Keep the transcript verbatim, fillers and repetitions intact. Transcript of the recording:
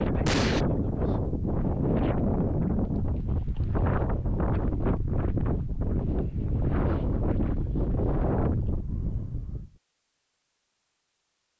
(no speech)